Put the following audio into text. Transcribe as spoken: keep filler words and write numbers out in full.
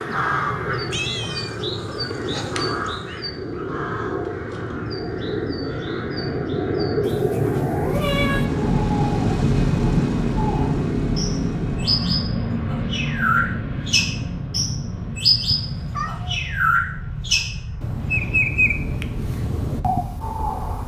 (no speech)